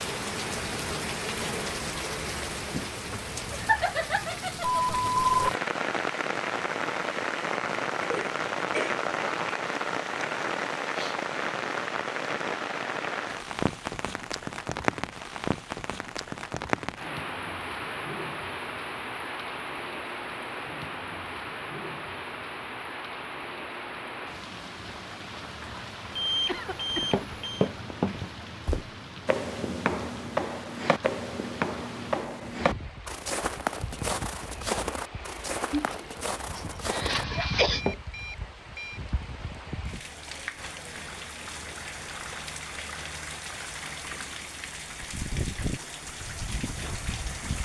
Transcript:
(no speech)